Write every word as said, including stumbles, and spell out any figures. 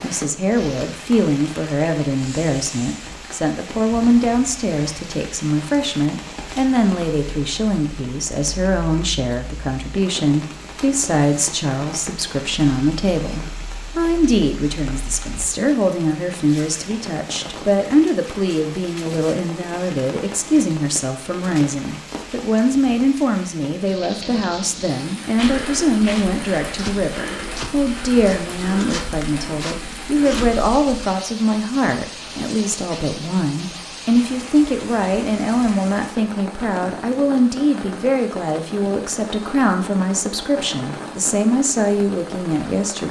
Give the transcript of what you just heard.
Missus Harewood, feeling for her evident embarrassment, sent the poor woman downstairs to take some refreshment, and then laid a three-shilling piece as her own share of the contribution, besides Charles' subscription on the table. "Ah, indeed," returns the spinster, holding out her fingers to be touched, but under the plea of being a little invalided, excusing herself from rising. "But one's maid informs me they left the house then, and I presume they went direct to the river." "Oh dear, ma'am," replied Matilda, "you have read all the thoughts of my heart, at least all but one. And if you think it right, and Ellen will not think me proud, I will indeed be very glad if you will accept a crown for my subscription, the same I saw you looking at yesterday."